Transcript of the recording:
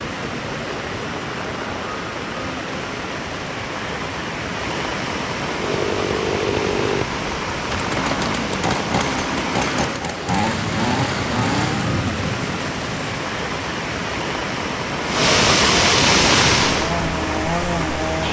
(no speech)